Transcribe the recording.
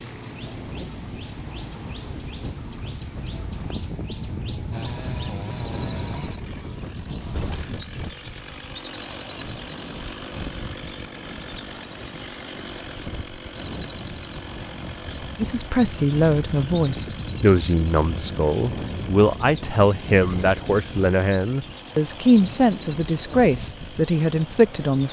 Mrs. Presty lowered her voice. "Nosy numbskull. Will I tell him, that horse Lenehan?" His keen sense of the disgrace that he had inflicted on the